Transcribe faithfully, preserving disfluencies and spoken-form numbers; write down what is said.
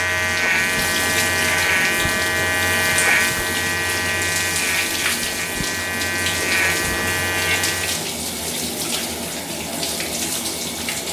(no speech)